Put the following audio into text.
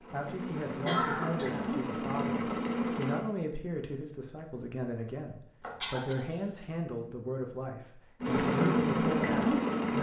After he had once ascended to the Father, he not only appeared to his disciples again and again, but their hands handled the word of life, and communion with him asked,